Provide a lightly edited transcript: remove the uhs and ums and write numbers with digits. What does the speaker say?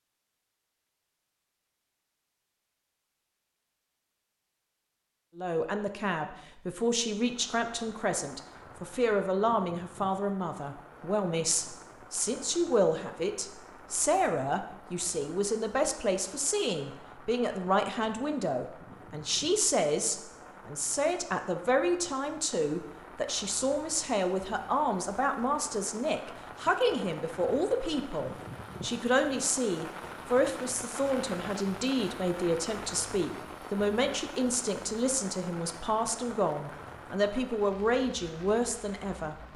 Low and the cab before she reached Frampton Crescent, for fear of alarming her father and mother. "Well, miss, since you will have it, Sarah, you see, was in the best place for seeing, being at the right-hand window, and she says, and said at the very time too, that she saw Miss Hale with her arms about master's neck, hugging him before all the people. She could only see, for if Mr. Thornton had indeed made the attempt to speak, the momentary instinct to listen to him was past and gone, and the people were raging worse than ever.